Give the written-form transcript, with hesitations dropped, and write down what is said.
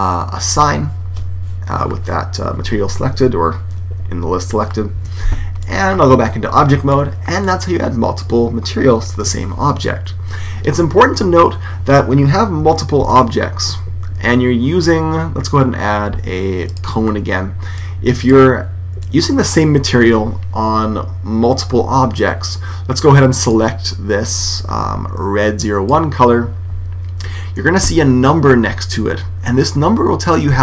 a sign with that material selected or in the list selected. And I'll go back into object mode, and that's how you add multiple materials to the same object. It's important to note that when you have multiple objects and you're using, let's go ahead and add a cone again. If you're using the same material on multiple objects, let's go ahead and select this red 01 color. You're going to see a number next to it, and this number will tell you how